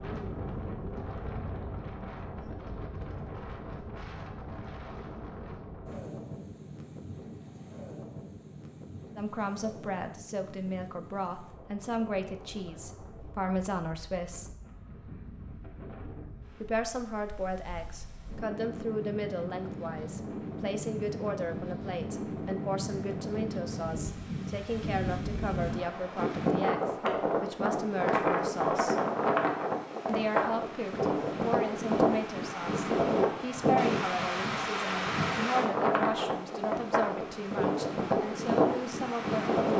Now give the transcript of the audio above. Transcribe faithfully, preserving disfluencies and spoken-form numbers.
Some crumbs of bread soaked in milk or broth, and some grated cheese, Parmesan or Swiss. Prepare some hard boiled eggs. Cut them through the middle lengthwise. Place in good order upon a plate, and pour some good tomato sauce, taking care not to cover the upper part of the eggs, which must emerge from the sauce. When they are half cooked, pour in some tomato sauce. Be sparing, however, with the seasoning, in order that the mushrooms do not absorb it too much, and so lose some of the